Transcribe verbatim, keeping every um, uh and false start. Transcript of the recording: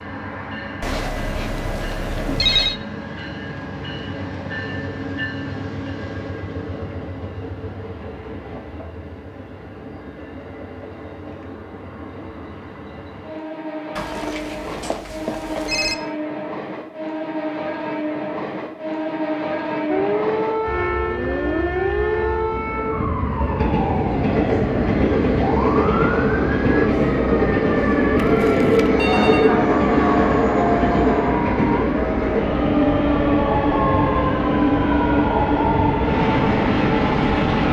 (no speech)